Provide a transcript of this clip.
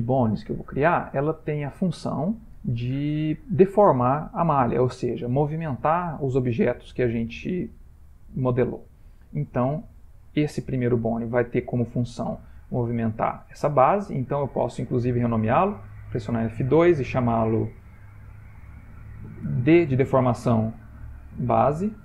bones que eu vou criar, ela tem a função de deformar a malha, ou seja, movimentar os objetos que a gente modelou. Então, esse primeiro bone vai ter como função movimentar essa base, então eu posso inclusive renomeá-lo, pressionar F2 e chamá-lo D de deformação base.